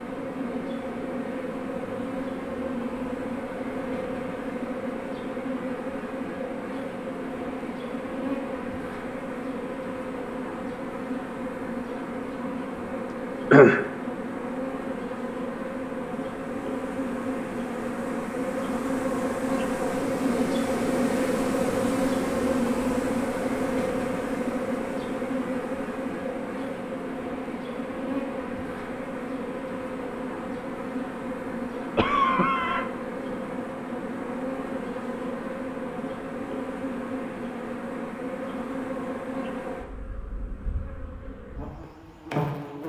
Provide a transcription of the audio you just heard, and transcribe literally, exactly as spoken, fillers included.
(no speech)